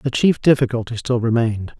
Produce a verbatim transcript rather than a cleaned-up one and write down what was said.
The chief difficulty still remained.